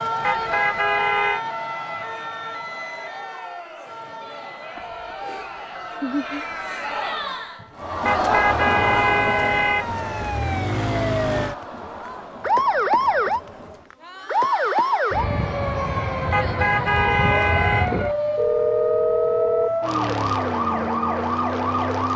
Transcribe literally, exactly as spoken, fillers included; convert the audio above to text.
(no speech)